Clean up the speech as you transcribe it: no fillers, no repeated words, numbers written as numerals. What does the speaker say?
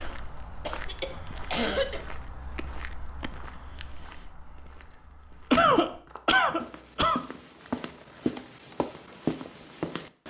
(no speech)